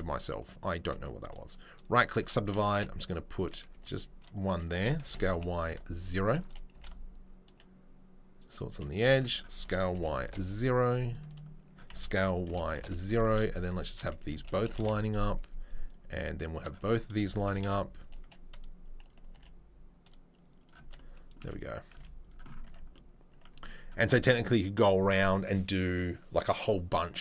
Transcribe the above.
myself. I don't know what that was. Right click, subdivide. I'm just going to put just one there. Scale Y 0. So it's on the edge. Scale Y 0. Scale Y 0. And then let's just have these both lining up. And then we'll have both of these lining up. There we go. And so technically you could go around and do like a whole bunch